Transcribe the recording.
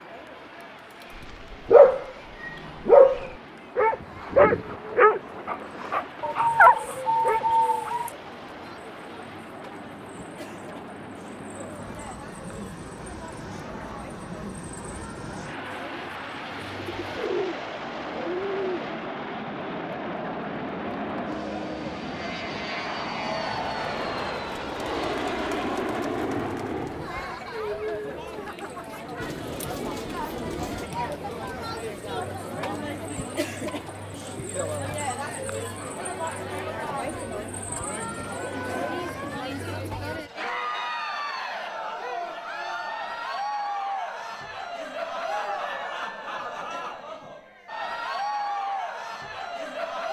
(no speech)